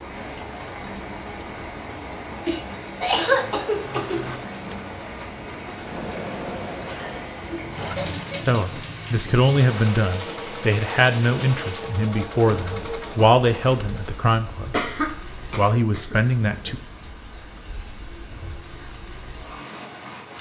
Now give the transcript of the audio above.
So, this could only have been done. They had had no interest in him before then, while they held him at the Crime Club, while he was spending that